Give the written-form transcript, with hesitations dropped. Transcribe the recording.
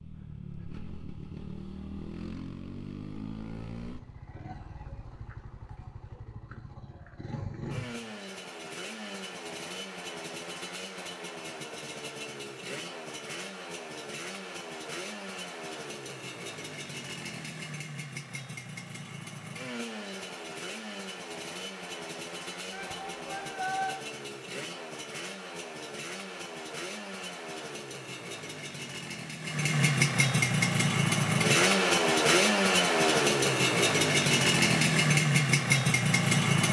(no speech)